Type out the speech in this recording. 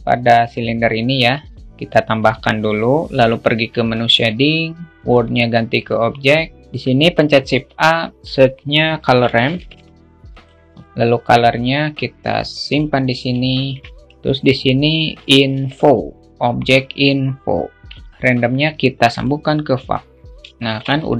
pada silinder ini ya. Kita tambahkan dulu, lalu pergi ke menu shading, wordnya ganti ke objek. Di sini pencet Shift A, search-nya color ramp. Lalu colornya kita simpan di sini. Terus di sini info, objek info. Randomnya kita sambungkan ke var. Nah kan udah